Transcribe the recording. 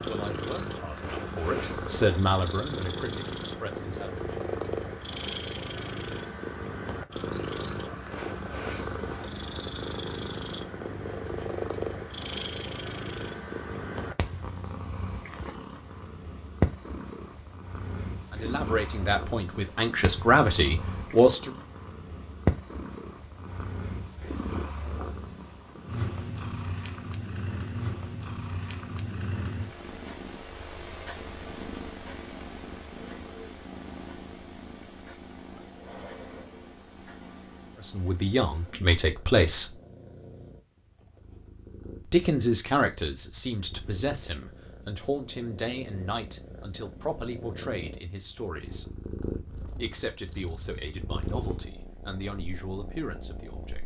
"Well, I worked hard enough for it," said Malibran when a critic expressed his ambition. And elaborating that point with anxious gravity was to... with the young may take place. Dickens's characters seemed to possess him and haunt him day and night until properly portrayed in his stories, except it be also aided by novelty and the unusual appearance of the object.